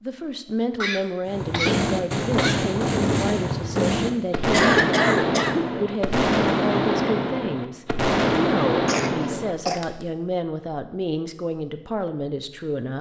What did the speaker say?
The first mental memorandum in regard to this came from the writer's assertion that he, Larry, would have eaten all his good things. You know what he says about young men without means going into Parliament is true enough.